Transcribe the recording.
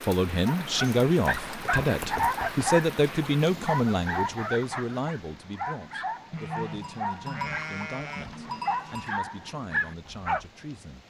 Followed him Shingaryov, a cadet, who said that there could be no common language with those who are liable to be brought before the Attorney General for indictment and who must be tried on the charge of treason.